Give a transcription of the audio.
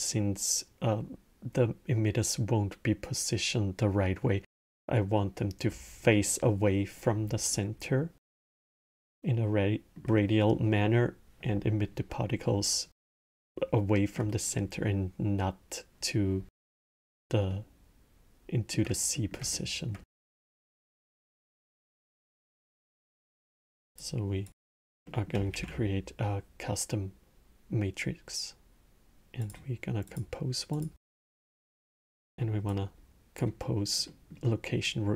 since the emitters won't be positioned the right way, I want them to face away from the center in a radial manner and emit the particles away from the center and not into the C position. So we are going to create a custom matrix, and we're gonna compose one, and we wanna compose location